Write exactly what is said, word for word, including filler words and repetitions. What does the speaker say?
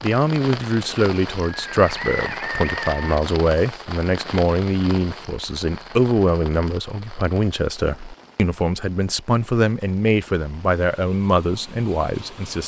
The army withdrew slowly towards Strasbourg, twenty-five miles away, and the next morning the Union forces in overwhelming numbers occupied Winchester. Uniforms had been spun for them and made for them by their own mothers and wives and sisters.